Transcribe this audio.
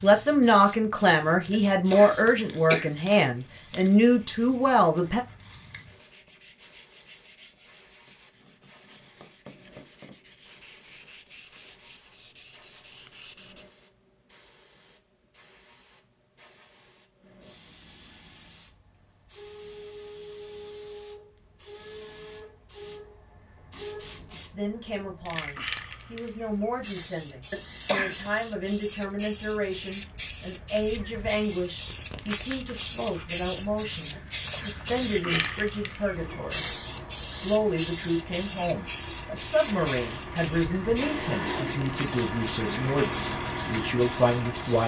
Let them knock and clamor. He had more urgent work in hand, and knew too well the Then came a pause. He was no more descending. In a time of indeterminate duration, an age of anguish, he seemed to float without motion, suspended in frigid purgatory. Slowly the truth came home. A submarine had risen beneath him. Ask me to give you certain orders, which you will find it wise.